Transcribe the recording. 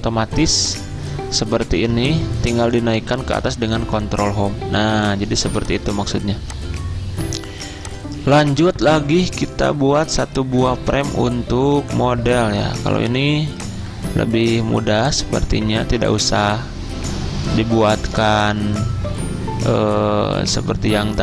otomatis seperti ini, tinggal dinaikkan ke atas dengan control home. Nah, jadi seperti itu maksudnya. Lanjut lagi, kita buat satu buah frame untuk model ya. Kalau ini lebih mudah sepertinya, tidak usah dibuatkan seperti yang tadi.